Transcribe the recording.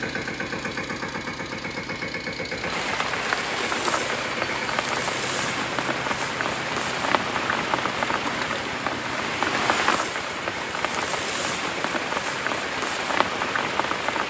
(no speech)